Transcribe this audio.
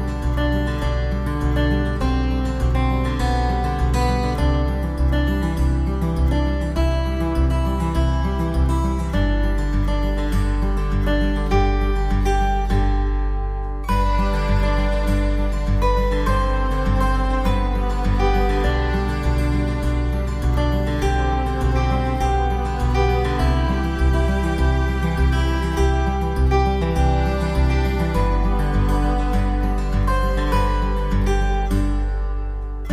(no speech)